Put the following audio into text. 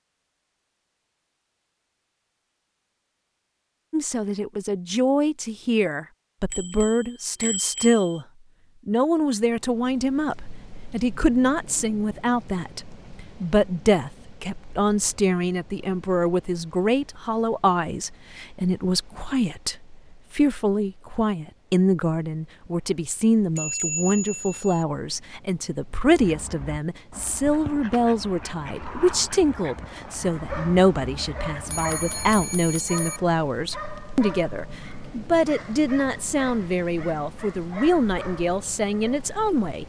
so that it was a joy to hear. But the bird stood still. No one was there to wind him up, and he could not sing without that. But Death kept on staring at the emperor with his great hollow eyes, and it was quiet, fearfully quiet. In the garden were to be seen the most wonderful flowers, and to the prettiest of them silver bells were tied, which tinkled, so that nobody should pass by without noticing the flowers together. But it did not sound very well, for the real nightingale sang in its own way,